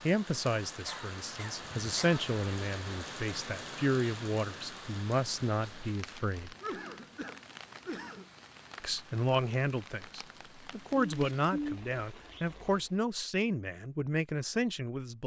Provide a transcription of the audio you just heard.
He emphasized this, for instance, as essential in a man who would face that fury of waters. He must not be afraid. And long-handled things. The cords would not come down, and of course no sane man would make an ascension with his